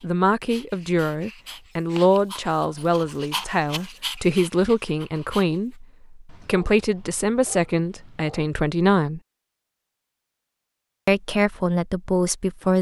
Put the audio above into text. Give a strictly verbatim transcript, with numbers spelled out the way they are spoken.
the Marquis of Douro and Lord Charles Wellesley's Tale to his Little King and Queen, completed December second, eighteen twenty-nine. Very careful not to boast before